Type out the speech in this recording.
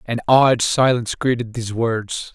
An odd silence greeted these words.